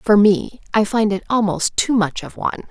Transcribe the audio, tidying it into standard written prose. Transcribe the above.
For me, I find it almost too much of one.